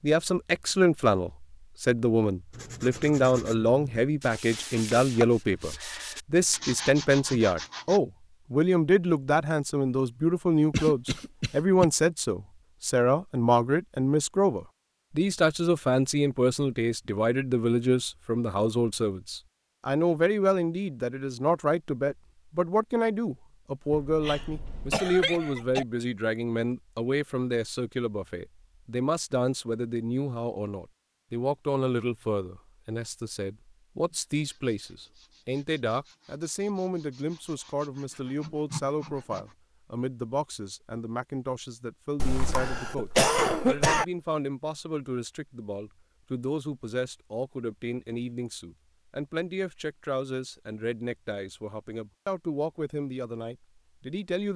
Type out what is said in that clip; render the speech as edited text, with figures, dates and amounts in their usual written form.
"We have some excellent flannel," said the woman, lifting down a long heavy package in dull yellow paper. "This is 10 pence a yard." "Oh, William did look that handsome in those beautiful new clothes. Everyone said so. Sarah and Margaret and Miss Grover." These touches of fancy and personal taste divided the villagers from the household servants. "I know very well indeed that it is not right to bet, but what can I do? A poor girl like me." Mr. Leopold was very busy dragging men away from their circular buffet. They must dance whether they knew how or not. They walked on a little further, and Esther said, "What's these places? Ain't they dark?" At the same moment a glimpse was caught of Mr. Leopold's sallow profile amid the boxes and the mackintoshes that filled the inside of the coach. But it had been found impossible to restrict the ball to those who possessed or could obtain an evening suit, and plenty of check trousers and red neckties were hopping up. "Out to walk with him the other night. Did he tell you